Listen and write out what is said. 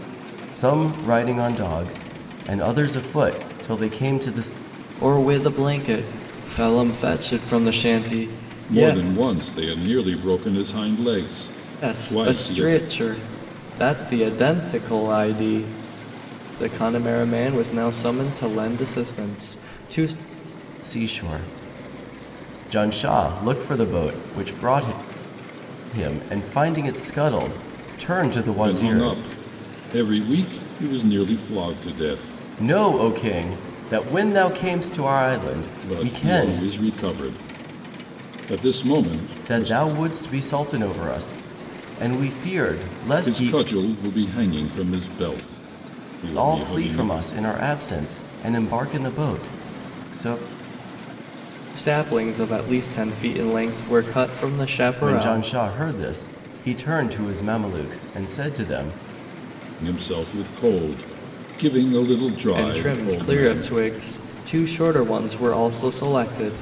some riding on dogs, and others afoot, till they came to the... Or with a blanket, Phelim fetched it from the shanty. More than once they had nearly broken his hind legs. Yes, twice, a stretcher. That's the identical ID. The Connemara man was now summoned to lend assistance to seashore. Janshah looked for the boat which brought him, and finding it scuttled, turned to the wazirs. Every week he was nearly flogged to death. Know, O king, that when thou camest to our island, but we kenned he always recovered. At this moment, that thou wouldst be sultan over us, and we feared lest his cudgel will be hanging from his belt. All flee from us in our absence and embark in the boat. So saplings of at least 10 feet in length were cut from the chaparral. When Janshah heard this, he turned to his Mamelukes and said to them, himself with cold, giving a little dry and trimmed clear of twigs. 2 shorter ones were also selected.